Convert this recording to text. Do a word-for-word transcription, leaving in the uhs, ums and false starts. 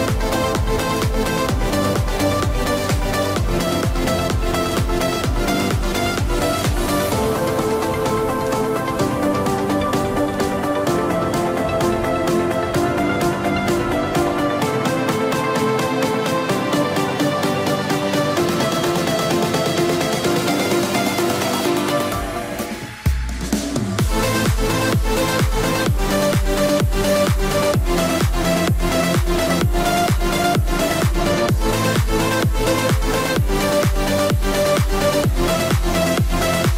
(no speech)